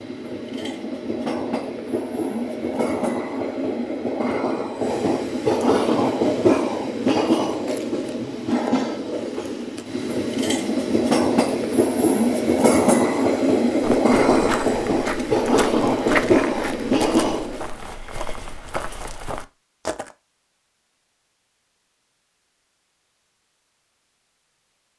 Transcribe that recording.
(no speech)